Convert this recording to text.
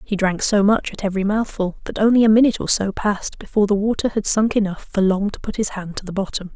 He drank so much at every mouthful that only a minute or so passed before the water had sunk enough for Long to put his hand to the bottom.